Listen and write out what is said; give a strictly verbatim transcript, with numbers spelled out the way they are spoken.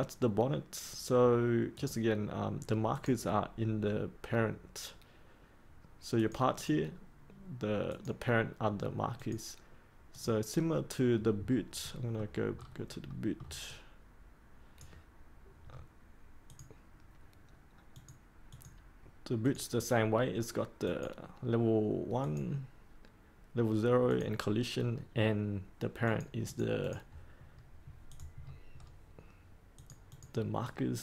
that's the bonnet. So just again, um, the markers are in the parent. So your parts here, the the parent are the markers. So similar to the boot, I'm gonna go go to the boot. The boot's the same way. It's got the level one, level zero, and collision, and the parent is the the markers